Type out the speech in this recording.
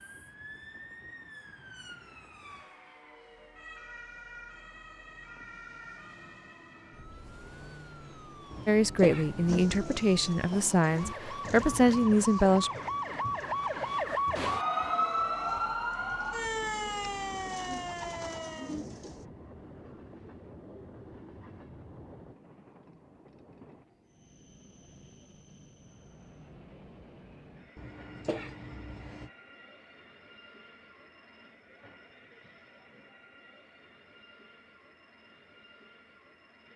varies greatly in the interpretation of the signs representing these embellishments.